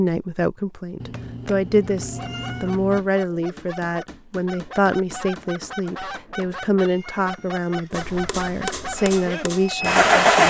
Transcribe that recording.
night without complaint, though I did this the more readily for that, when they thought me safely asleep, they would come in and talk around my bedroom fire, saying that if Alicia had